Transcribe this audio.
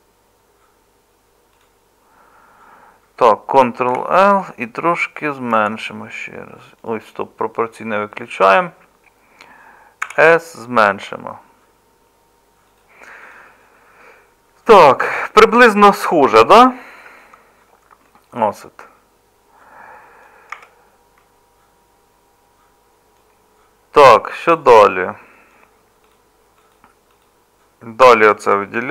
Так, Ctrl-L і трошки зменшимо ще раз. Ой, стоп, пропорційне виключаємо. S зменшимо. Так, приблизно схоже, да? Ось от. Так, що далі? Далі оце виділяємо.